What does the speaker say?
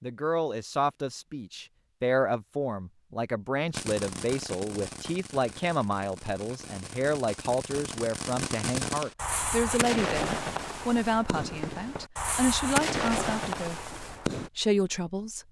The girl is soft of speech, fair of form, like a branchlet of basil, with teeth like chamomile petals and hair like halters wherefrom to hang heart. There is a lady there, one of our party in fact, and I should like to ask after her. Share your troubles?